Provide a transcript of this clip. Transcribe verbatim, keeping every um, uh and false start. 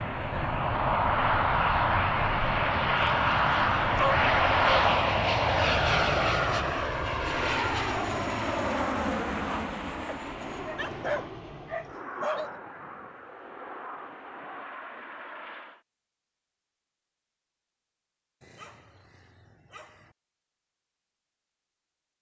(no speech)